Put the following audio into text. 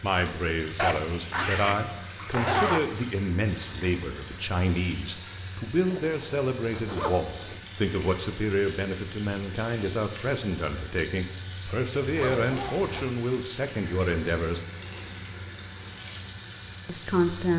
"My brave fellows," said I, "consider the immense labor of the Chinese to build their celebrated wall. Think of what superior benefit to mankind is our present undertaking. Persevere, and fortune will second your endeavors." Constance